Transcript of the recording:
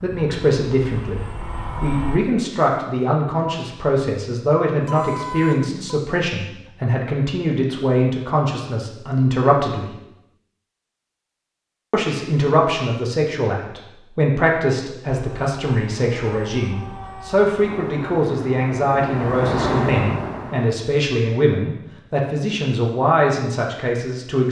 Let me express it differently. We reconstruct the unconscious process as though it had not experienced suppression and had continued its way into consciousness uninterruptedly. Cautious interruption of the sexual act, when practiced as the customary sexual regime, so frequently causes the anxiety neurosis in men, and especially in women, that physicians are wise in such cases to